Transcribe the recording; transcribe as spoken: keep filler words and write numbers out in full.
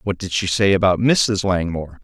What did she say about Missus Langmore?